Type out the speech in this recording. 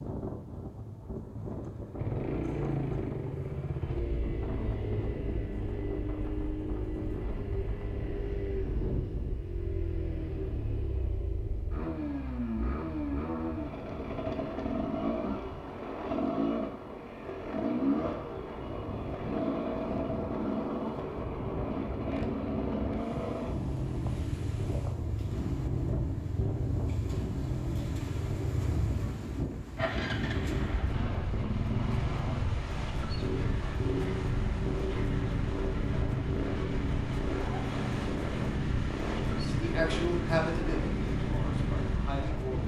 Actual habitability.